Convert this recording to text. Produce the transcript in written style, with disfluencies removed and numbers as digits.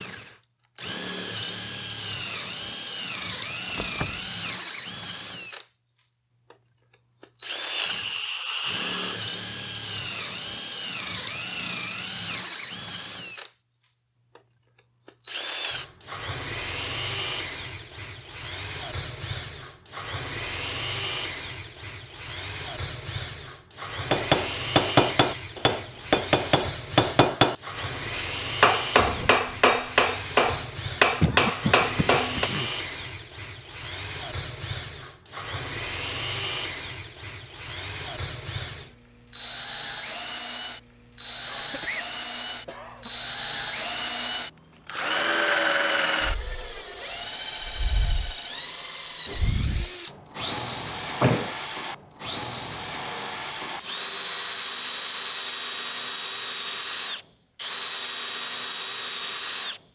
(no speech)